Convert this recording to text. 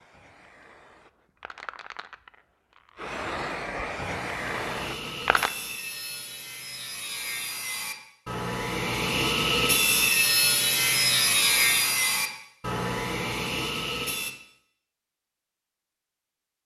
(no speech)